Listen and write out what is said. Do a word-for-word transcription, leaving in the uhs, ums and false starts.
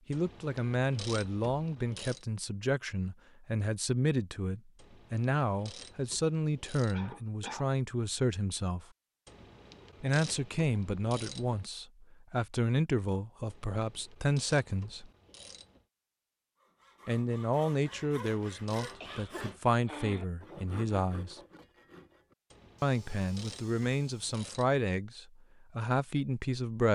He looked like a man who had long been kept in subjection and had submitted to it, and now had suddenly turned and was trying to assert himself. An answer came, but not at once, after an interval of perhaps ten seconds. And in all nature there was naught that could find favor in his eyes. A frying pan with the remains of some fried eggs, a half-eaten piece of bread,